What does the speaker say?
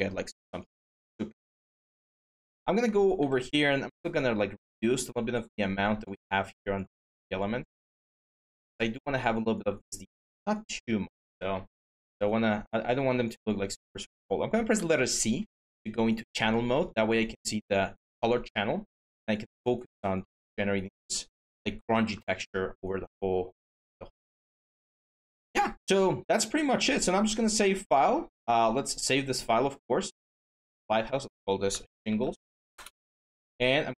get like something stupid. I'm gonna go over here and I'm still gonna like reduce a little bit of the amount that we have here on the element. I do want to have a little bit of this, not too much though. So I don't want them to look like super cold. I'm gonna press the letter C to go into channel mode. That way I can see the color channel and I can focus on generating this like grungy texture over the whole. Yeah, so that's pretty much it. So now I'm just gonna save file. Let's save this file, of course. Lighthouse, let's call this shingles. And I'm